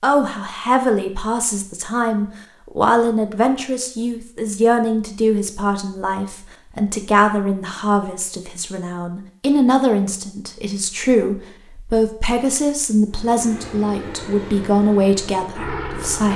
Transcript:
Oh, how heavily passes the time, while an adventurous youth is yearning to do his part in life, and to gather in the harvest of his renown. In another instant, it is true, both Pegasus and the pleasant light would be gone away together, out of sight.